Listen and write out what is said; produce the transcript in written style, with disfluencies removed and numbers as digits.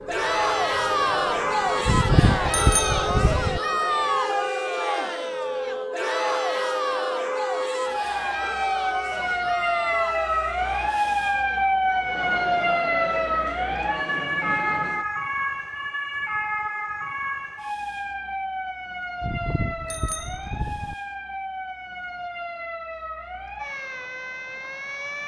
(no speech)